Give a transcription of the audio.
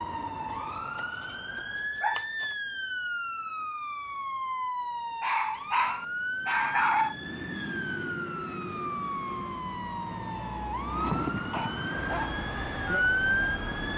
(no speech)